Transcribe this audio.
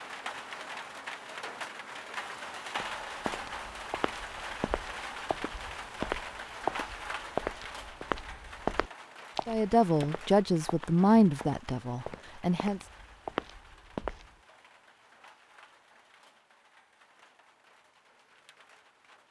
By a devil judges with the mind of that devil, and hence